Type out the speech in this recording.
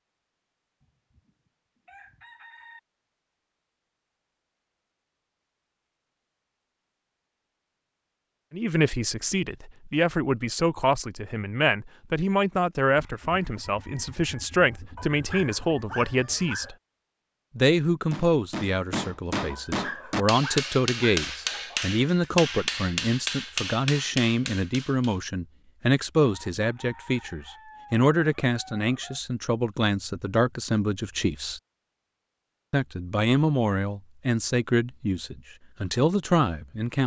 And even if he succeeded, the effort would be so costly to him and men that he might not thereafter find himself in sufficient strength to maintain his hold of what he had seized. They who composed the outer circle of faces were on tiptoe to gaze, and even the culprit for an instant forgot his shame in a deeper emotion and exposed his abject features, in order to cast an anxious and troubled glance at the dark assemblage of chiefs, protected by immemorial and sacred usage, until the tribe, in council,